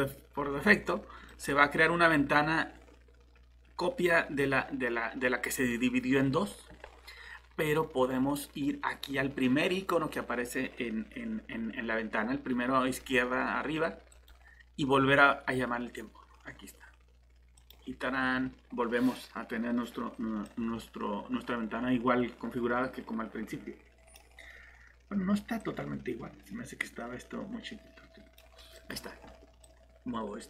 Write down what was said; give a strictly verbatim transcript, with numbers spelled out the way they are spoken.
por defecto se va a crear una ventana copia de la, de la, de la que se dividió en dos. Pero podemos ir aquí al primer icono que aparece en, en, en, en la ventana, el primero a izquierda arriba, y volver a, a llamar el tiempo. Aquí está. Y tarán, volvemos a tener nuestro, nuestro, nuestra ventana igual configurada que como al principio. Bueno, no está totalmente igual. Se me hace que estaba esto muy chiquito. Ahí está. Muevo esto.